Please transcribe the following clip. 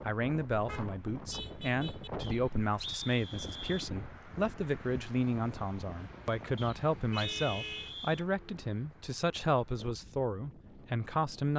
I rang the bell for my boots, and, to the open-mouthed dismay of Mrs. Pearson, left the vicarage leaning on Tom's arm. Though I could not help him myself, I directed him to such help as was thorough, and cost him nothing.